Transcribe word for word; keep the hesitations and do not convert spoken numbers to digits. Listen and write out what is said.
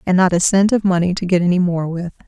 and not a cent of money to get any more with.